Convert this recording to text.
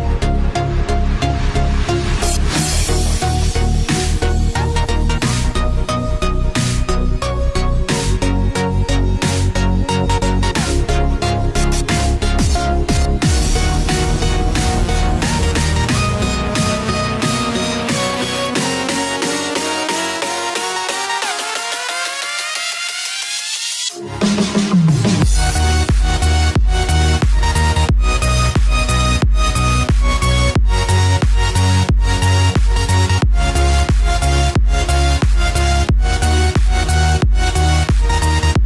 (no speech)